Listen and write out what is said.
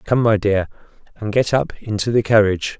Come, my dear, and get up into the carriage.